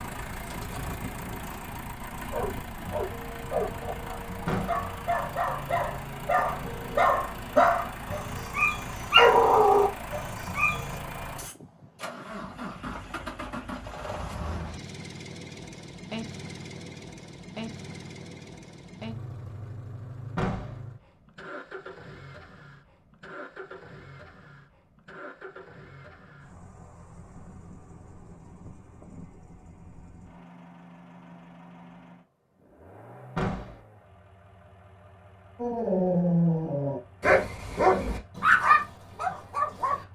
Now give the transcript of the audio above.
(no speech)